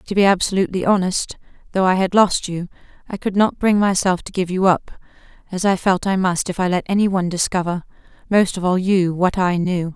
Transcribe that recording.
To be absolutely honest, though I had lost you, I could not bring myself to give you up, as I felt I must if I let anyone discover, most of all you, what I knew.